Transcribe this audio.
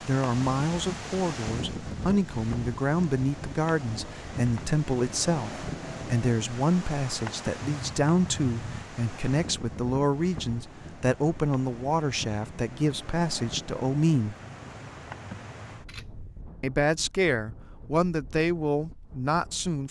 There are miles of corridors honeycombing the ground beneath the gardens and the temple itself, and there's one passage that leads down to and connects with the lower regions that open on the water shaft that gives passage to Omeen. A bad scare, one that they will not soon